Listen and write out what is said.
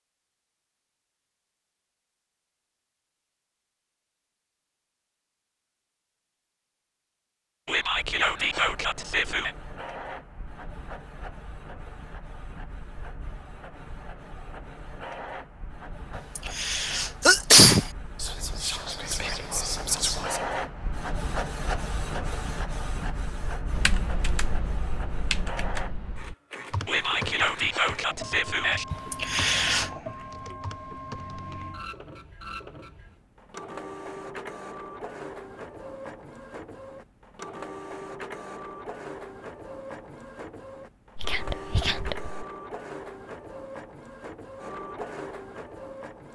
(no speech)